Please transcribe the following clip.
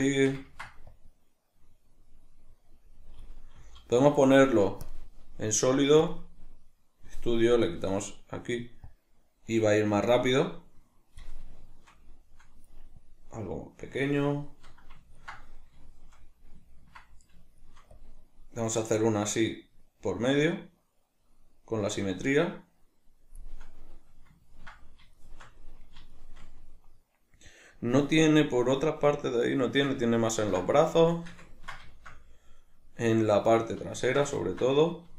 Podemos ponerlo en sólido, estudio, le quitamos aquí y va a ir más rápido. Algo pequeño. Vamos a hacer una así por medio, con la simetría. No tiene por otra parte de ahí, no tiene más en los brazos, en la parte trasera sobre todo.